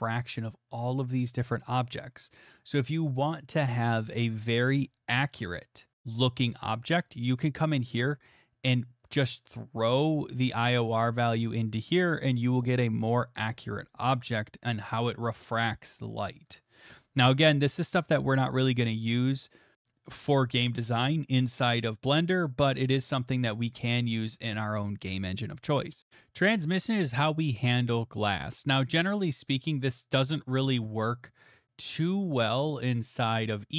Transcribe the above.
fraction of all of these different objects. So if you want to have a very accurate looking object, you can come in here and just throw the IOR value into here and you will get a more accurate object and how it refracts the light. Now, again, this is stuff that we're not really going to use for game design inside of Blender, but it is something that we can use in our own game engine of choice. Transmission is how we handle glass. Now, generally speaking, this doesn't really work too well inside of